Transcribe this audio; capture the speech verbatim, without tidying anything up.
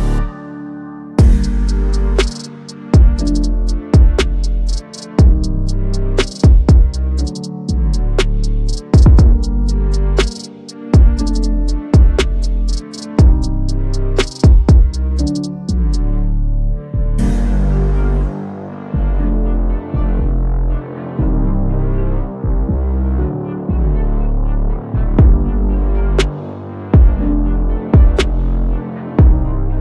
(no speech)